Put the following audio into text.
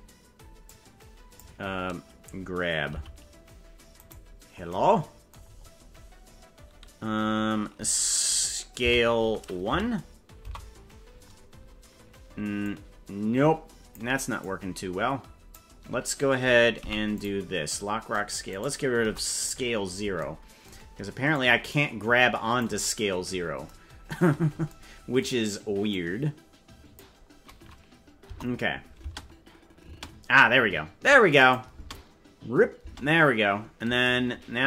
Grab. Hello? Scale 1. Nope. That's not working too well. Let's go ahead and do this. Lock, rock, scale. Let's get rid of scale 0. Because apparently I can't grab onto scale 0. Which is weird. Okay. Ah, there we go. There we go. Rip. There we go. And then now